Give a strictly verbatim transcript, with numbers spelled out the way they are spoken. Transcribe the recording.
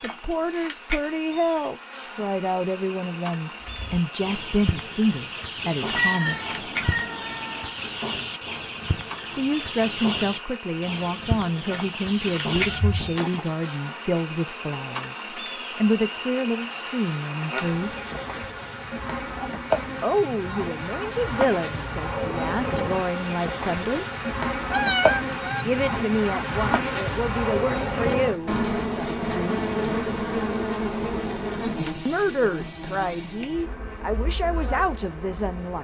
"The porter's purty health!" cried out every one of them, and Jack bent his finger at his comrades. The youth dressed himself quickly and walked on till he came to a beautiful shady garden filled with flowers, and with a clear little stream running through. "Oh, you anointed villain!" says the ass, roaring like thunder, "give it to me at once, or it will be the worse for you!" cried the Jew. "Murder!" cried he, "I wish I was out of this unluck."